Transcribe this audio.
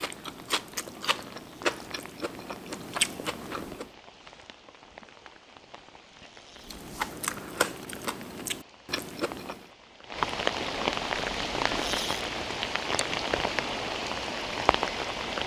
(no speech)